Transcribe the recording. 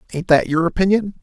Ain't that your opinion?